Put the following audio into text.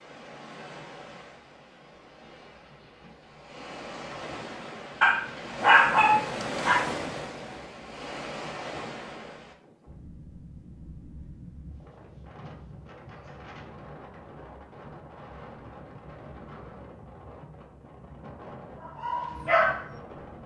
(no speech)